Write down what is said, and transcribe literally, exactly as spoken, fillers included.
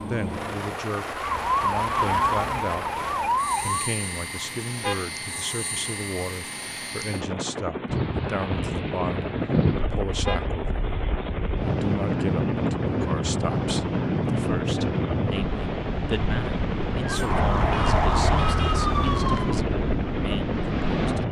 Then, with a jerk, the monoplane flattened out and came like a skimming bird to the surface of the water. Her engine stopped, down into the bottom, and pull a sack over you. Do not get up until the car stops. The first. Namely, that matter, insofar as it is substance, is divisible and composed